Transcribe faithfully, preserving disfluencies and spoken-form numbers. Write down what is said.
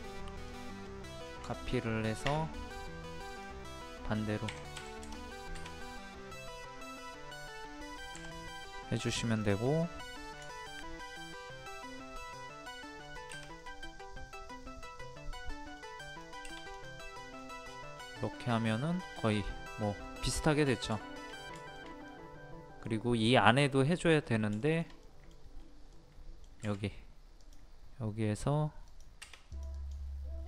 카피를 해서 반대로 해주시면 되고, 이렇게 하면은 거의 뭐 비슷하게 됐죠. 그리고 이 안에도 해줘야 되는데 여기 여기에서